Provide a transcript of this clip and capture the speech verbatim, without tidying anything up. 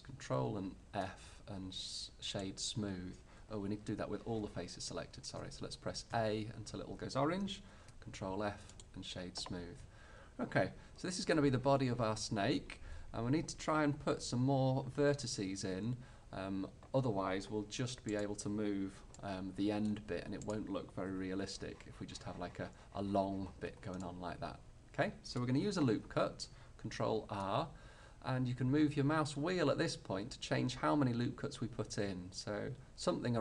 Control and F and shade smooth. Oh, we need to do that with all the faces selected, sorry. So let's press A until it all goes orange, Control F and shade smooth. Okay, so this is going to be the body of our snake, and we need to try and put some more vertices in, um, otherwise we'll just be able to move um, the end bit and it won't look very realistic if we just have like a, a long bit going on like that. Okay, so we're going to use a loop cut, Control R, and you can move your mouse wheel at this point to change how many loop cuts we put in. So something